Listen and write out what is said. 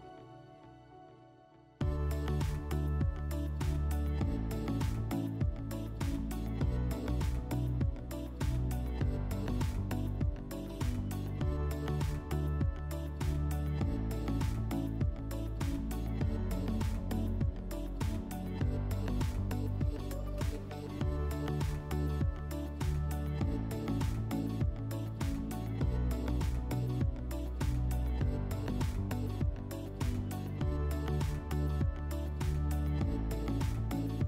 (no speech)